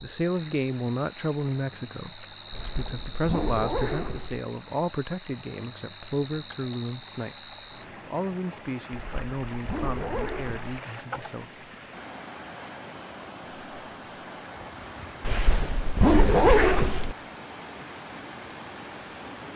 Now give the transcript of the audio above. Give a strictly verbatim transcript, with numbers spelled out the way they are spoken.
The sale of game will not trouble New Mexico, because the present laws prevent the sale of all protected game except plover, curlew, and snipe, all of them species by no means common in the arid regions of the south.